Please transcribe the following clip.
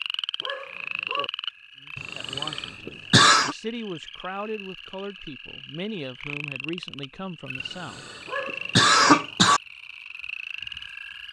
The city was crowded with colored people, many of whom had recently come from the South.